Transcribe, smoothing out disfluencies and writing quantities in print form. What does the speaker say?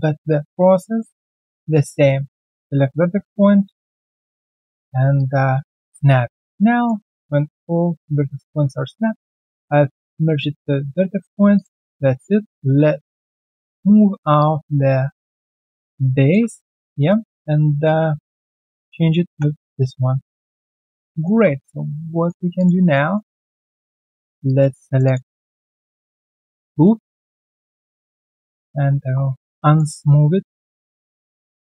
but the process the same. Select vertex point and snap. Now when all vertex points are snapped, I've merged the vertex points. That's it. Let's move out the base, and change it with this one. Great. So what we can do now, let's select boot and I'll unsmooth it